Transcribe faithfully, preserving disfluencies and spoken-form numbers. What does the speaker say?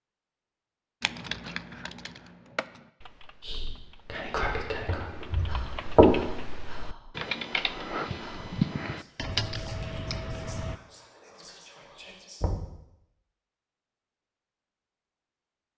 (no speech)